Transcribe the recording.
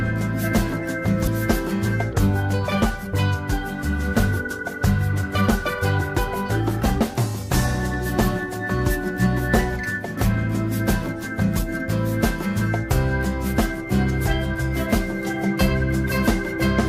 (no speech)